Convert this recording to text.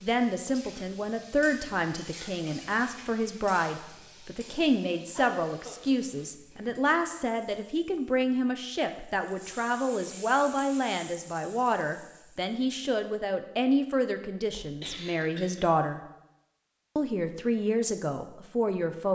Then the simpleton went a third time to the king and asked for his bride, but the king made several excuses, and at last said that if he could bring him a ship that would travel as well by land as by water, then he should, without any further conditions, marry his daughter. Here 3 years ago, afore your folk